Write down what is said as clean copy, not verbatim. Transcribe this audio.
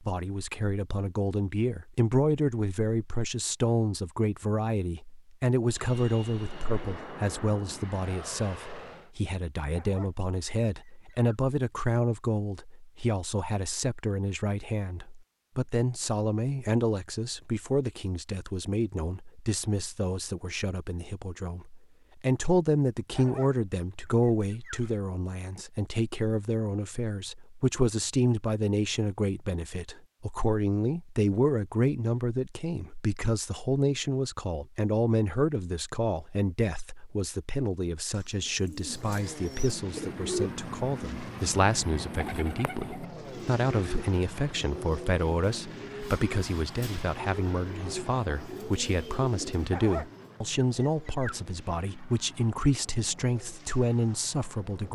body was carried upon a golden bier, embroidered with very precious stones of great variety, and it was covered over with purple, as well as the body itself. He had a diadem upon his head, and above it a crown of gold. He also had a scepter in his right hand. But then Salome and Alexis, before the king's death was made known, dismissed those that were shut up in the hippodrome, and told them that the king ordered them to go away to their own lands and take care of their own affairs, which was esteemed by the nation a great benefit. Accordingly, they were a great number that came, because the whole nation was called, and all men heard of this call, and death was the penalty of such as should despise the epistles that were sent to call them. This last news affected him deeply, not out of any affection for Pheroras, but because he was dead without having murdered his father, which he had promised him to do. Convulsions in all parts of his body, which increased his strength to an insufferable degree.